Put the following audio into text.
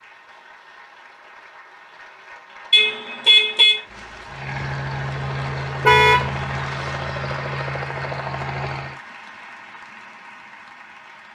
(no speech)